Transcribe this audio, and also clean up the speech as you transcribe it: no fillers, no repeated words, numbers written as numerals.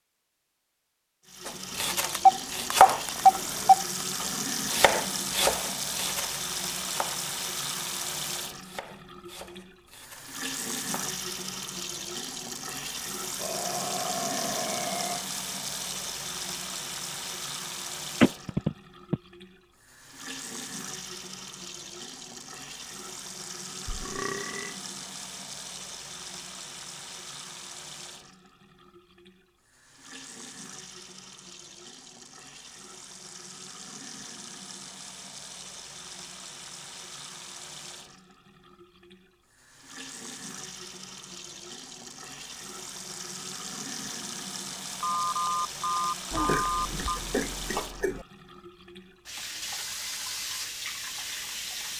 (no speech)